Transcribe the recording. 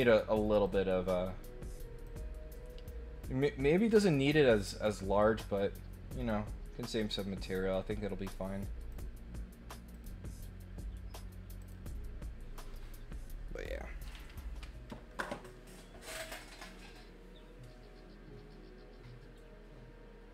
a little bit of maybe doesn't need it as large, but you know, can save some material. I think it'll be fine. But yeah.